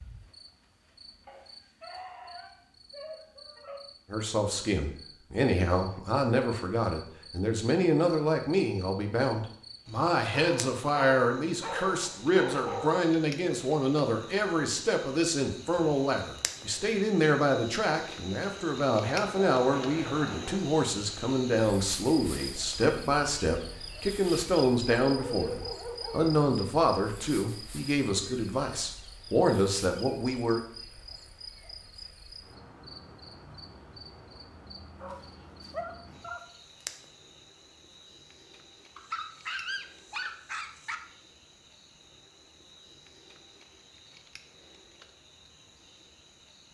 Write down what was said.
Her soft skin. Anyhow, I never forgot it, and there's many another like me, I'll be bound. My head's afire, and these cursed ribs are grinding against one another every step of this infernal ladder. We stayed in there by the track, and after about half an hour, we heard the 2 horses coming down slowly, step by step, kicking the stones down before them. Unknown to Father, too, he gave us good advice, warned us that what we were...